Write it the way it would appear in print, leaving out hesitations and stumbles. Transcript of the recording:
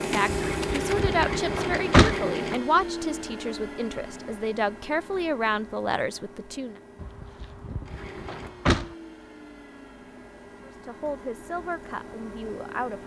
back, he sorted out chips very carefully and watched his teachers with interest as they dug carefully around the letters with the tuna. To hold his silver cup and view out of